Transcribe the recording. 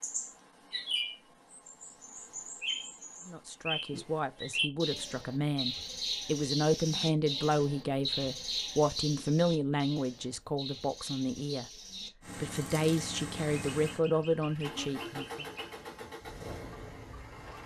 Not strike his wife as he would have struck a man. It was an open-handed blow he gave her, what in familiar language is called a box on the ear. But for days she carried the record of it on her cheek.